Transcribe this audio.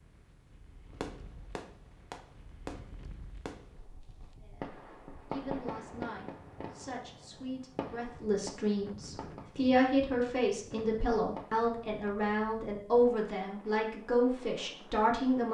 Even last night, such sweet, breathless dreams. Thea hid her face in the pillow, out and around and over them like a goldfish darting among